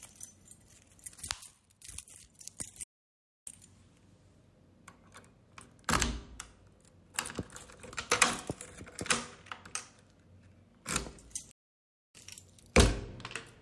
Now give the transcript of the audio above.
(no speech)